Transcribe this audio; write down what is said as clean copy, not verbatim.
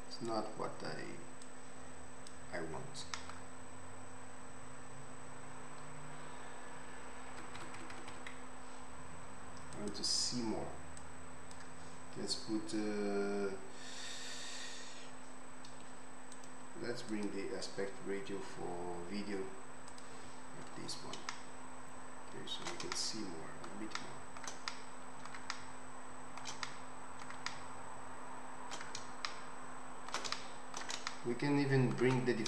It's not what I want. I want to see more. Let's put let's bring the aspect ratio for video at this one. Okay, so you can see more, a bit more. We can even bring the